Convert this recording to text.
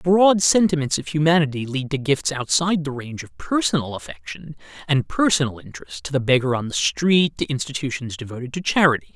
Broad sentiments of humanity lead to gifts outside the range of personal affection and personal interest, to the beggar on the street, to institutions devoted to charity.